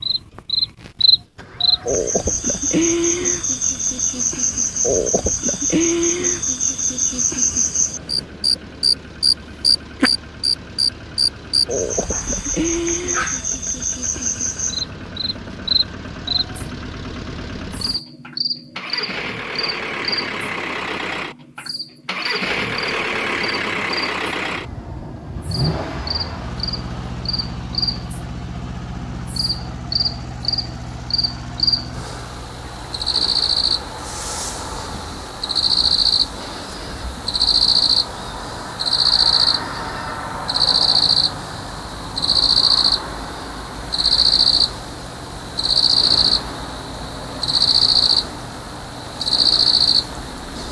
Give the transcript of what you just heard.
(no speech)